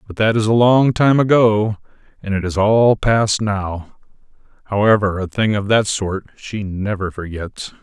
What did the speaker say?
But that is a long time ago, and it is all past now. However, a thing of that sort she never forgets.